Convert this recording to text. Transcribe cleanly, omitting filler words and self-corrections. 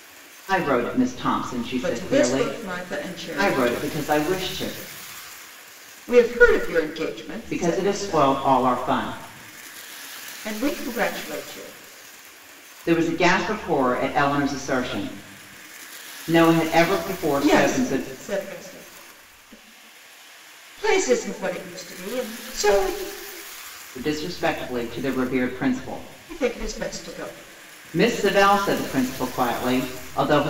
I wrote it, Miss Thompson, she said clearly. But Martha and Cherry. I wrote it because I wished to. We have heard of your engagement. Because it has spoiled all our fun. And we congratulate you. There was a gasp of horror at Eleanor's assertion. No one had ever before spoken to... said Presley. The place isn't what it used to be, and so... disrespectfully to their revered principal. I think it is best to go. Miss Savell, said the principal quietly, although